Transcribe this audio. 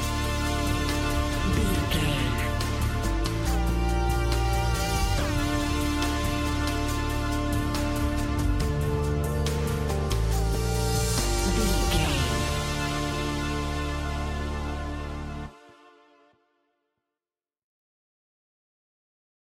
(no speech)